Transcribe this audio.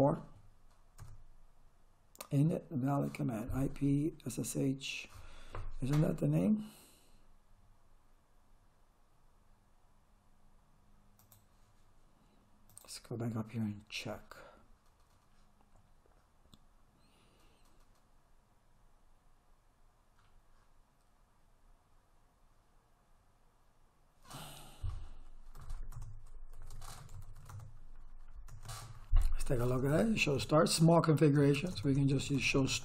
more init valid command IP SSH. Isn't that the name? Let's go back up here and check. Let's take a look at it. Show start, small configuration, so we can just use show start.